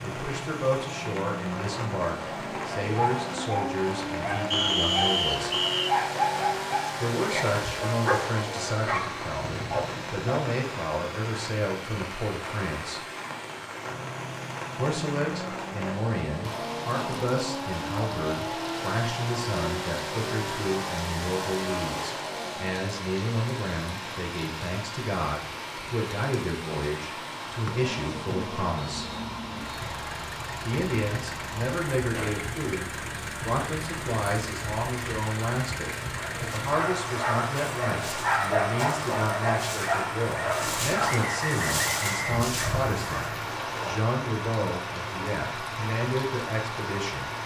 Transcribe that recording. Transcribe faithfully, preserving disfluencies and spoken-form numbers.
They pushed their boats ashore and disembarked, sailors, soldiers, and eager young nobles. There were such among the French disciples of Calvin, but no Mayflower ever sailed from the port of France. Courcelette and Orion, Arquebus and Halberd flashed in the sun that flickered through innumerable leaves, as, kneeling on the ground, they gave thanks to God, who had guided their voyage to an issue full of promise. The Indians, never niggardly of food, brought them supplies as long as their own lasted. But the harvest was not yet ripe, and their means did not match their goodwill. An excellent seaman and staunch Protestant, Jean Ribault of Dieppe, commanded the expedition.